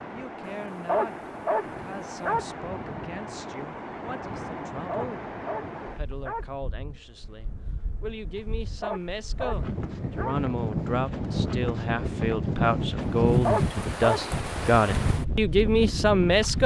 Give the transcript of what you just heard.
You care not, because some spoke against you. What is the trouble? The peddler called anxiously. Will you give me some mescal? Geronimo dropped the still half-filled pouch of gold into the dust. Got it. Will you give me some mescal?